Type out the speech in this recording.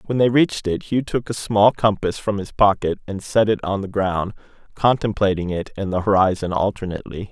When they reached it, Hugh took a small compass from his pocket and set it on the ground, contemplating it and the horizon alternately.